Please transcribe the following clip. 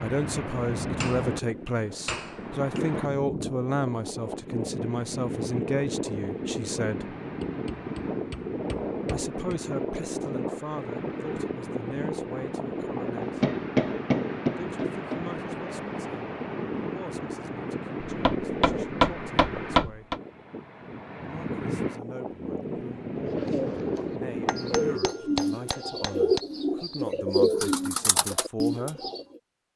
I don't suppose it will ever take place, but I think I ought to allow myself to consider myself as engaged to you, she said. I suppose her pestilent father thought it was the nearest way to a coronet. Don't you think you might as well speak to him? It was Mrs. Montague Jones that she should talk to him this way. The Marquis was a nobleman, nay, a hero, delighted to honour. Could not the Marquis do something for her?